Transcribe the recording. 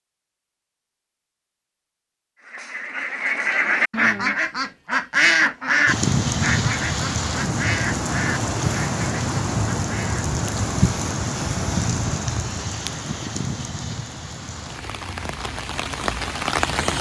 (no speech)